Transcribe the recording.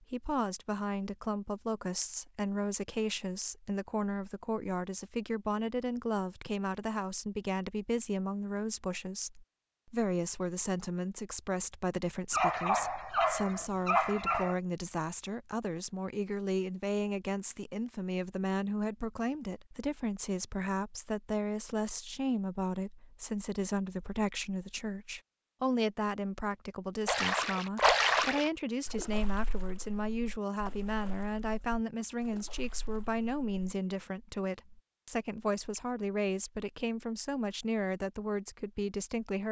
He paused behind a clump of locusts and rose acacias in the corner of the courtyard as a figure bonneted and gloved came out of the house and began to be busy among the rose bushes. Various were the sentiments expressed by the different speakers, some sorrowfully deploring the disaster, others more eagerly inveighing against the infamy of the man who had proclaimed it. The difference is, perhaps, that there is less shame about it, since it is under the protection of the Church. Only at that impracticable distance, mamma. But I introduced his name afterwards in my usual happy manner, and I found that Miss Ringgan's cheeks were by no means indifferent to it. The second voice was hardly raised, but it came from so much nearer that the words could be distinctly heard.